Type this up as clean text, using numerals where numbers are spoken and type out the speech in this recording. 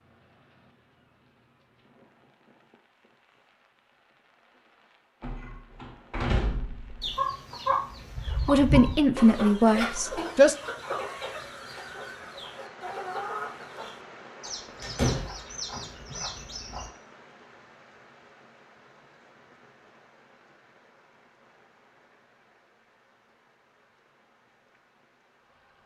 Would have been infinitely worse. Just...